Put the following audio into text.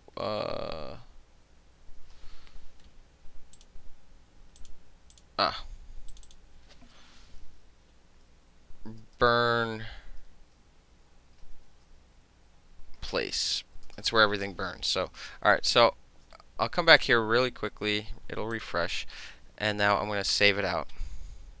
burn place. That's where everything burns. So, alright, so I'll come back here really quickly. It'll refresh. And now I'm going to save it out.